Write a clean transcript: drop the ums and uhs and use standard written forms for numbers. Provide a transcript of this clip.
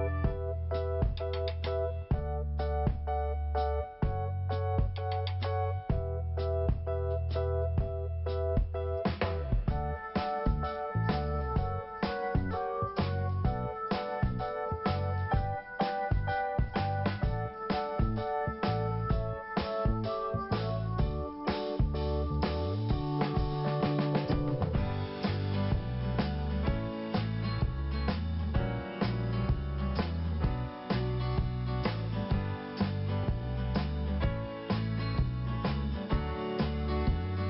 (no speech)